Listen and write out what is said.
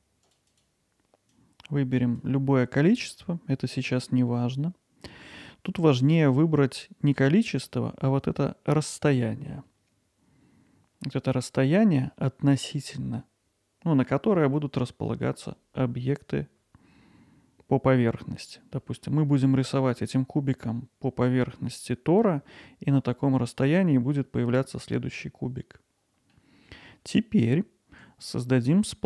Выберем любое количество, это сейчас не важно. Тут важнее выбрать не количество, а вот это расстояние. Вот это расстояние относительно, на которое будут располагаться объекты по поверхности. Допустим, мы будем рисовать этим кубиком по поверхности тора, и на таком расстоянии будет появляться следующий кубик. Теперь создадим сплав.